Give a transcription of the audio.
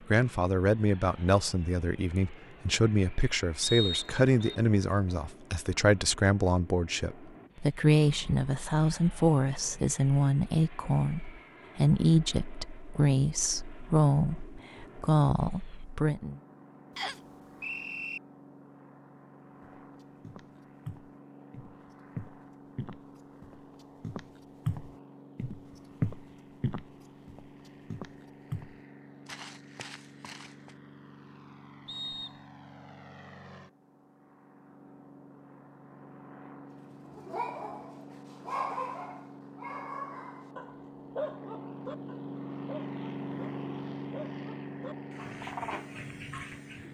Grandfather read me about Nelson the other evening and showed me a picture of sailors cutting the enemy's arms off as they tried to scramble on board ship. The creation of 1,000 forests is in one acorn, and Egypt, Greece, Rome, Gaul, Britain.